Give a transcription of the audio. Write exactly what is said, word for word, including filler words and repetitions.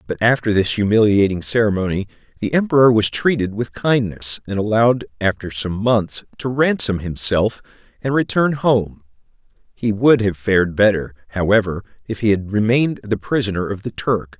But after this humiliating ceremony, the emperor was treated with kindness and allowed, after some months, to ransom himself and return home. He would have fared better, however, if he had remained the prisoner of the Turk,